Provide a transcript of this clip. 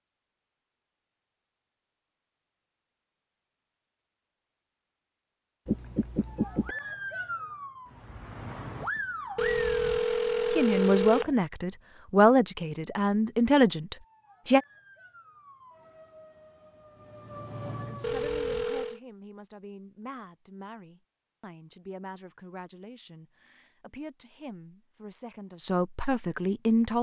Kenyon was well-connected, well-educated, and intelligent. Yet suddenly it occurred to him he must have been mad to marry. Mine should be a matter of congratulation, appeared to him for a second or so perfectly intolerable.